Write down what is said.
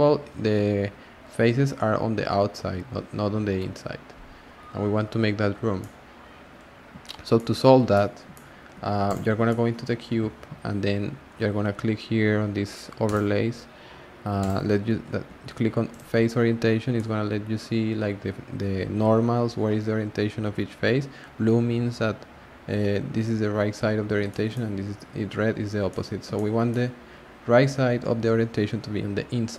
all, the faces are on the outside, not on the inside, and we want to make that room. So to solve that, you're going to go into the cube, and then you're going to click here on these overlays. Click on face orientation. It's going to let you see like the normals, where is the orientation of each face. Blue means that this is the right side of the orientation, and red is the opposite. So we want the right side of the orientation to be on the inside.